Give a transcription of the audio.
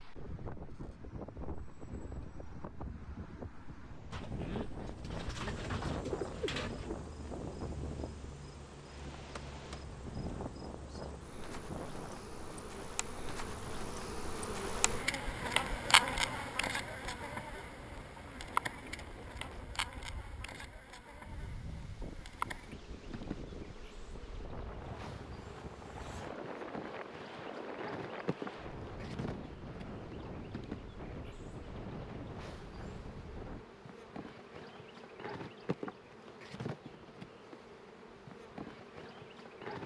(no speech)